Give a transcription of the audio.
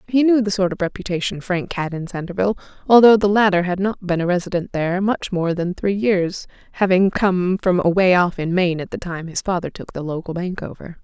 He knew the sort of reputation Frank had in Centerville, although the latter had not been a resident there much more than 3 years, having come from away off in Maine at the time his father took the local bank over.